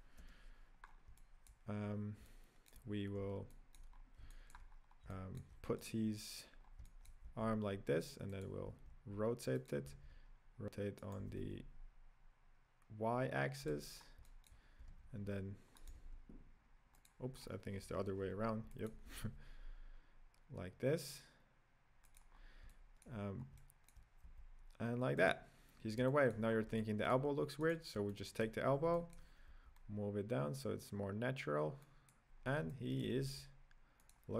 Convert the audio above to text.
we will put his arm like this, and then we'll rotate it. Rotate on the y-axis, and then, oops, I think it's the other way around. Yep. Like this. And like that. He's gonna wave. Now you're thinking the elbow looks weird, so we'll just take the elbow, move it down so it's more natural, and he is